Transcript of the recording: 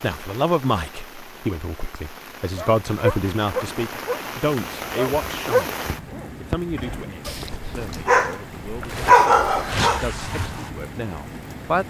Now, for the love of Mike, he went on quickly, as his godson opened his mouth to speak. Don't. What shall? It's something you do to it. Certainly, the world is does excellent work now. But